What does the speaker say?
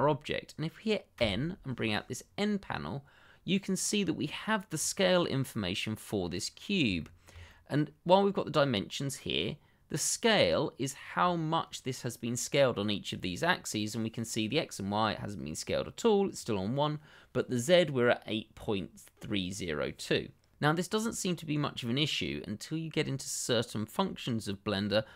our object. And if we hit N and bring out this N panel, you can see that we have the scale information for this cube. And while we've got the dimensions here, the scale is how much this has been scaled on each of these axes, and we can see the X and Y, it hasn't been scaled at all, it's still on 1, but the Z we're at 8.302. Now this doesn't seem to be much of an issue until you get into certain functions of Blender